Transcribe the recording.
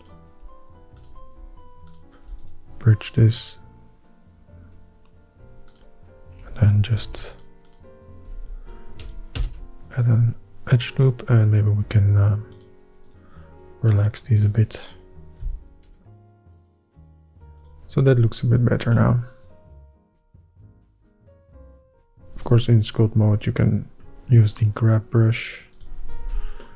bridge this, and then just add an edge loop, and maybe we can relax these a bit. So that looks a bit better now. Of course, in sculpt mode you can use the grab brush